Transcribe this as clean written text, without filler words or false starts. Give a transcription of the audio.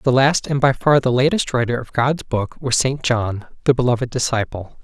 The last and by far the latest writer of God's book was St. John, the beloved disciple.